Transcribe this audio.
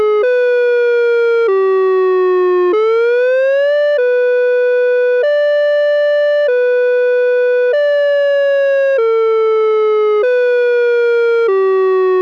(no speech)